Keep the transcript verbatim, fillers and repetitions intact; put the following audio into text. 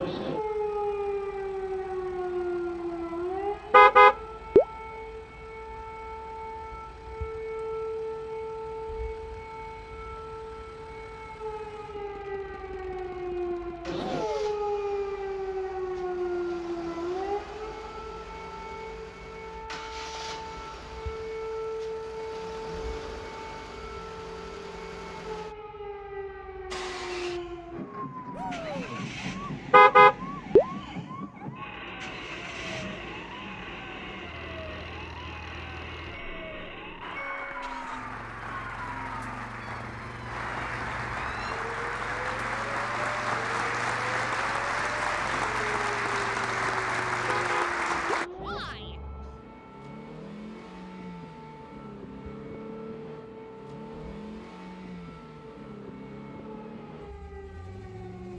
(no speech)